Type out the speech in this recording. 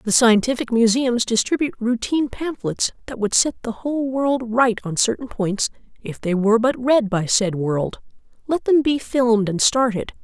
The scientific museums distribute routine pamphlets that would set the whole world right on certain points if they were but read by said world. Let them be filmed and started.